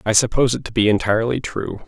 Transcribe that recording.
I suppose it to be entirely true.